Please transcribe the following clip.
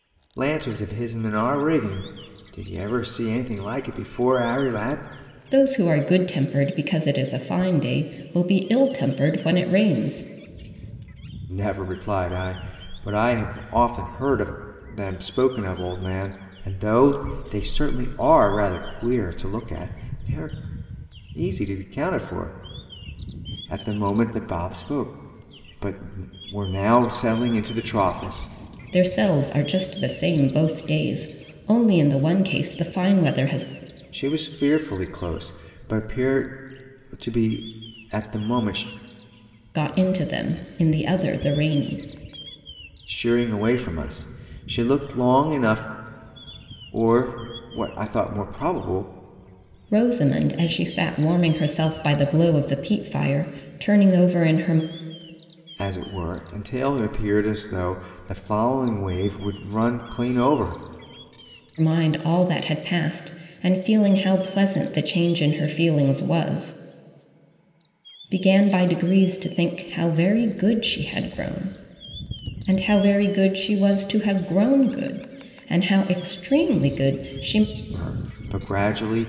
Lanterns of his'n in our rigging. Did you ever see anything like it before, Harry lad? Those who are good-tempered because it is a fine day will be ill-tempered when it rains. Never, replied I, but I have often heard of them spoken of, old man, and though they certainly are rather queer to look at, they are easy to be accounted for. At the moment that Bob spoke, but we're now settling into the Trophes. Their cells are just the same both days, only in the one case the fine weather has... She was fearfully close, but appeared to be, at the moment, got into them, in the other the rainy. Sheering away from us. She looked long enough, or, what I thought more probable, Rosamond, as she sat warming herself by the glow of the peat fire, turning over in her... as it were, until it appeared as though the following wave would run clean over her. Mind all that had passed, and feeling how pleasant the change in her feelings was, began by degrees to think how very good she had grown, and how very good she was to have grown good, and how extremely good she... But gradually